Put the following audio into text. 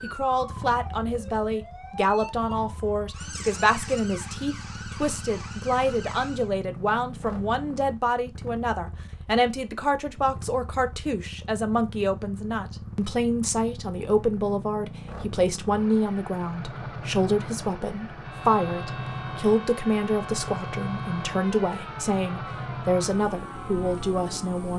He crawled flat on his belly, galloped on all fours, took his basket in his teeth, twisted, glided, undulated, wound from one dead body to another, and emptied the cartridge box or cartouche as a monkey opens a nut. In plain sight on the open boulevard, he placed one knee on the ground, shouldered his weapon, fired, killed the commander of the squadron, and turned away, saying, "There's another who will do us no more